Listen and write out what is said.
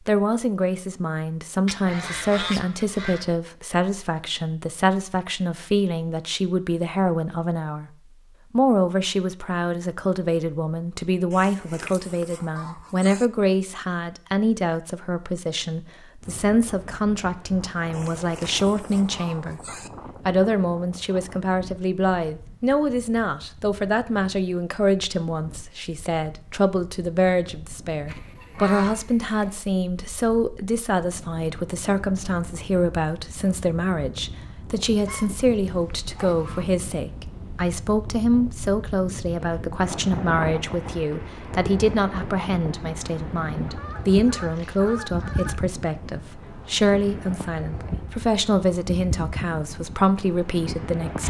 There was in Grace's mind sometimes a certain anticipative satisfaction, the satisfaction of feeling that she would be the heroine of an hour. Moreover, she was proud as a cultivated woman to be the wife of a cultivated man. Whenever Grace had any doubts of her position, the sense of contracting time was like a shortening chamber. At other moments she was comparatively blithe. "No, it is not, though for that matter you encouraged him once," she said, troubled to the verge of despair. But her husband had seemed so dissatisfied with the circumstances hereabout since their marriage that she had sincerely hoped to go for his sake. "I spoke to him so closely about the question of marriage with you that he did not apprehend my state of mind." The interim closed up its perspective, surely and silently. Professional visit to Hintock House was promptly repeated the next